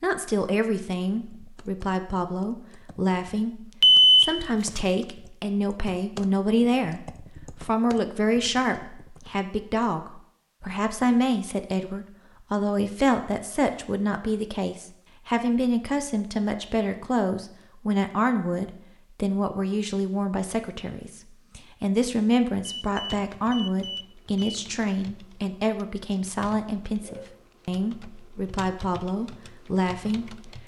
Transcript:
"Not steal everything," replied Pablo, laughing. "Sometimes take and no pay when nobody there. Farmer look very sharp. Have big dog." "Perhaps I may," said Edward, although he felt that such would not be the case, having been accustomed to much better clothes when at Arnwood than what were usually worn by secretaries. And this remembrance brought back Arnwood in its train, and Edward became silent and pensive. "Replied Pablo, laughing.